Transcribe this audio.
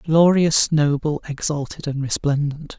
glorious, noble, exalted, and resplendent.